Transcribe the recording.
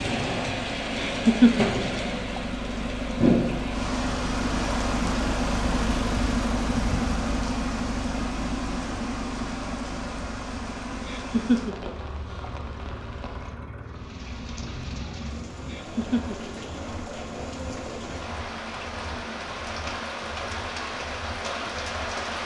(no speech)